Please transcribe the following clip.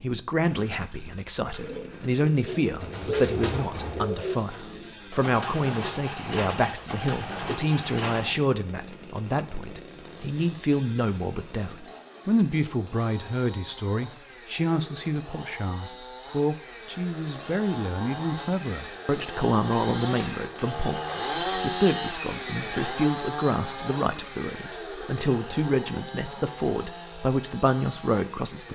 He was grandly happy and excited, and his only fear was that he was not under fire. From our coign of safety with our backs to the hill, the teamster and I assured him that, on that point, he need feel no morbid doubt. When the beautiful bride heard his story, she asked to see the potsherd, for she was very learned and clever. Approached Coamo along the main road from Pont, the 3rd Wisconsin through fields of grass to the right of the road, until the 2 regiments met at the ford by which the Banos Road crosses the